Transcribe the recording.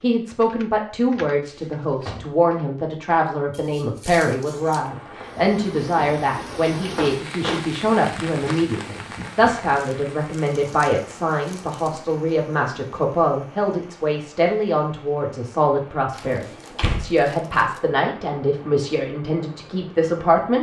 He had spoken but 2 words to the host to warn him that a traveler of the name of Perry would arrive, and to desire that, when he did, he should be shown up to him immediately. Thus founded and recommended by its signs, the hostelry of Master Cropole held its way steadily on towards a solid prosperity. Monsieur had passed the night, and if Monsieur intended to keep this apartment,